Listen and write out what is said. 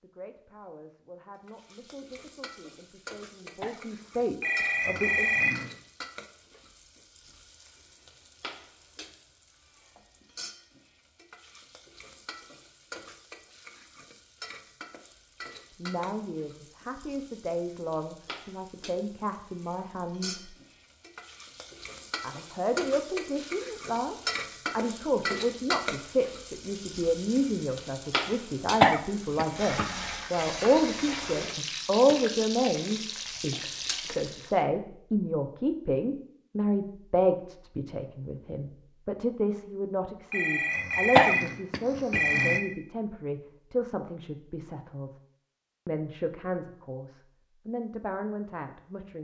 The great powers will have not little difficulty in persuading the bulky states of the Now he is as happy as the day's long, and like a tame cat in my hands. I have heard of your condition at last, and of course it would not be fit that you should be amusing yourself with wicked, idle people like us, while all the future and all that remains is, so to say, in your keeping. Mary begged to be taken with him, but to this he would not accede, alleging that his sojourn would only be temporary till something should be settled. Men shook hands, of course, and then de Baron went out, muttering